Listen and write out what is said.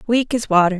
Weak as water.